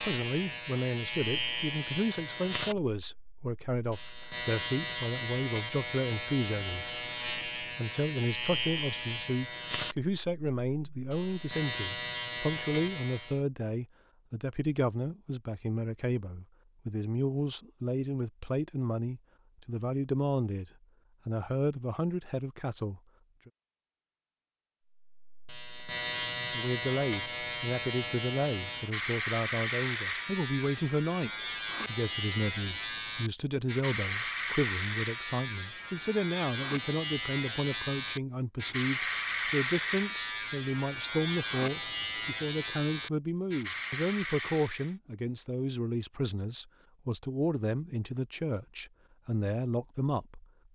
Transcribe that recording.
Presently, when they understood it, even Cahusac's French followers were carried off their feet by that wave of jocular enthusiasm, until in his truculent obstinacy Cahusac remained the only dissenter. Punctually on the third day the deputy governor was back in Maracaybo, with his mules laden with plate and money to the value demanded, and a herd of 100 head of cattle. We have delayed, and that it is the delay that has brought about our danger. They will be waiting for night, suggested his nephew, who stood at his elbow, quivering with excitement. Consider now that we cannot depend upon approaching unperceived to a distance that we might storm the fort before the cannon could be moved. His only precaution against those released prisoners was to order them into the church, and there lock them up,